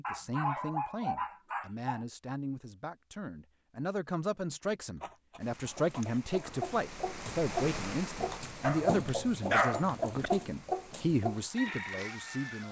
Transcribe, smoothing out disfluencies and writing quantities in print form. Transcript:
the same thing plain. A man is standing with his back turned. Another comes up and strikes him, and after striking him takes to flight, without waiting an instant, and the other pursues him but does not overtake him. He who received the blow received an